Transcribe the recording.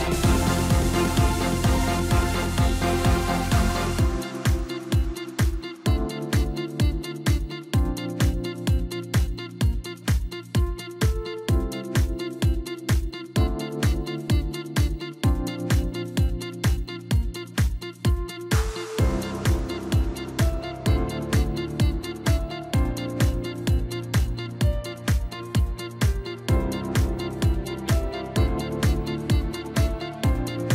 (no speech)